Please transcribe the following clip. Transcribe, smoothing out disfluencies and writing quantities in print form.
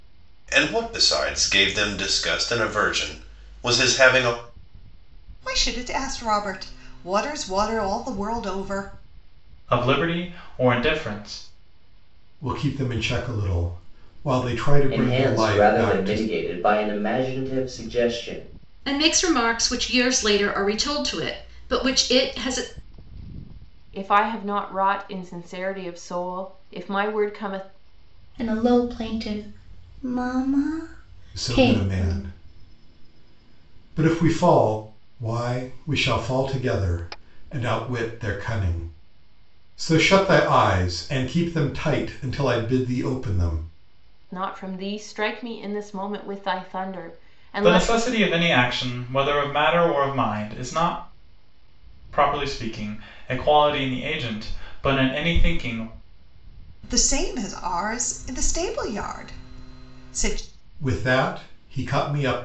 And what besides gave them disgust and aversion was his having a... Why should it? Asked Robert. Water's water all the world over. Of liberty or indifference? We'll keep them in check a little, while they try to bring their life rather than mitigated by an imaginative suggestion. And makes remarks which years later are retold to it, but which it has... If I have not wrought in sincerity of soul, if my word cometh... And a low plaintive, Mama? So did a man. But if we fall, why, we shall fall together, and outwit their cunning. So shut thy eyes, and keep them tight until I bid thee open them. Not from thee, strike me in this moment with thy thunder. And the necessity of any action, whether of matter or of mind, is not, properly speaking, a quality in the agent, but in any thinking. The same as ours in the stable yard. With that, he caught me up